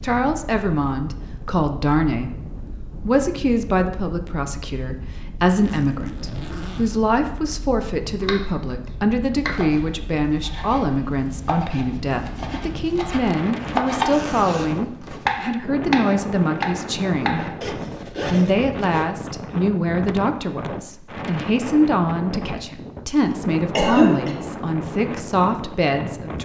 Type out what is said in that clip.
Charles Evrémonde, called Darnay, was accused by the public prosecutor as an emigrant whose life was forfeit to the Republic under the decree which banished all emigrants on pain of death. But the king's men, who were still following, had heard the noise of the monkeys cheering, and they at last knew where the doctor was and hastened on to catch him. Tents made of palm leaves on thick, soft beds of